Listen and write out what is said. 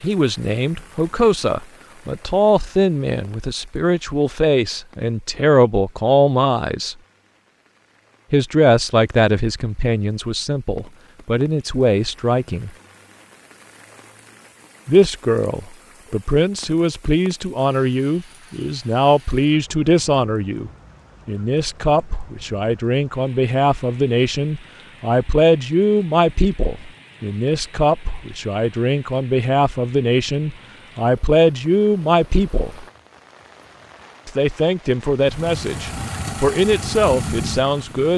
He was named Hokosa, a tall, thin man with a spiritual face and terrible, calm eyes. His dress, like that of his companions, was simple, but in its way striking. "This girl, the prince who was pleased to honor you, is now pleased to dishonor you. In this cup, which I drink on behalf of the nation, I pledge you my people. In this cup, which I drink on behalf of the nation, I pledge you my people." They thanked him for that message, for in itself it sounds good